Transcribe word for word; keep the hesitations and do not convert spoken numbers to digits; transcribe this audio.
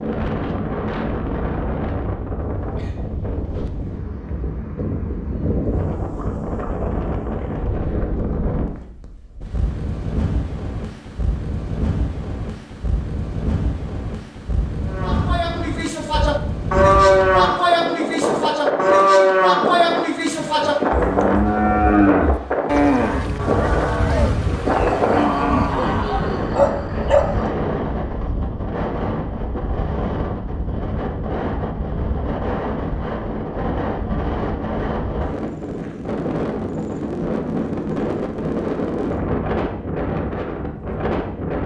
(no speech)